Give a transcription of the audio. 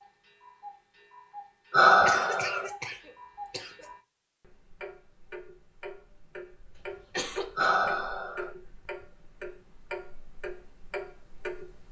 (no speech)